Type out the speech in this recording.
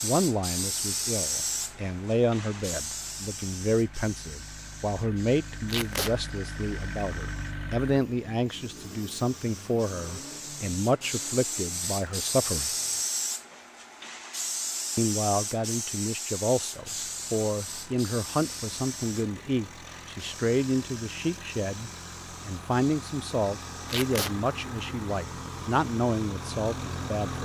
One lioness was ill and lay on her bed, looking very pensive, while her mate moved restlessly about her, evidently anxious to do something for her and much afflicted by her suffering. Meanwhile got into mischief also, for in her hunt for something good to eat, she strayed into the sheep shed, and finding some salt, ate as much as she liked, not knowing that salt is bad for her.